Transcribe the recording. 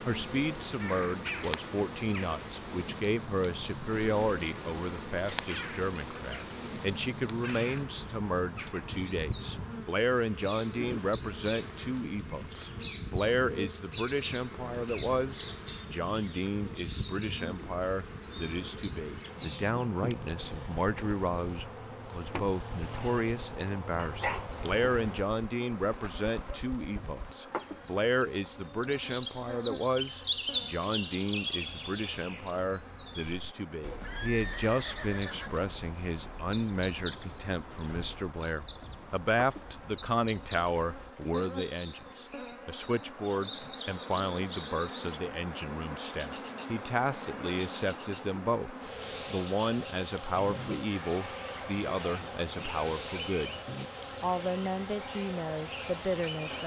Her speed submerged was 14 knots, which gave her a superiority over the fastest German craft, and she could remain submerged for 2 days. Blair and John Dean represent two epochs. Blair is the British Empire that was. John Dean is the British Empire that is to be. The downrightness of Marjorie Rose was both notorious and embarrassing. Blair and John Dean represent two epochs. Blair is the British Empire that was. John Dean is the British Empire that is to be. He had just been expressing his unmeasured contempt for Mr. Blair. Abaft the conning tower were the engines, a switchboard, and finally the berths of the engine room staff. He tacitly accepted them both, the one as a power for evil, the other as a power for good. Although none but he knows the bitterness